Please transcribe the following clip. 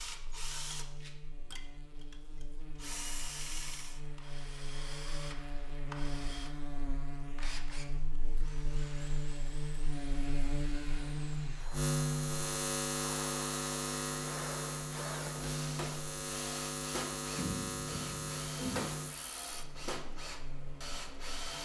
(no speech)